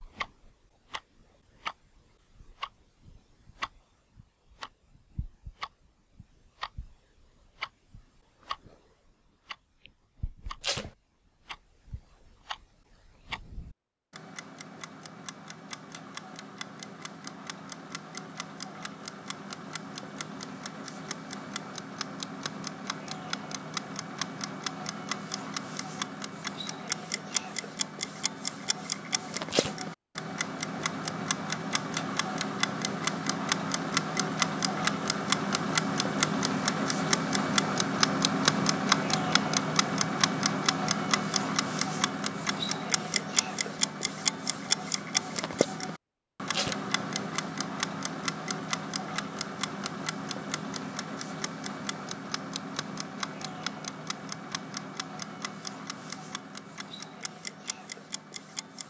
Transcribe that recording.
(no speech)